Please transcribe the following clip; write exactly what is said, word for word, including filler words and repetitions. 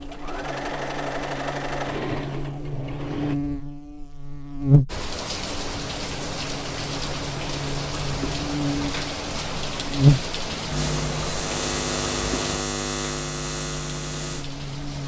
(no speech)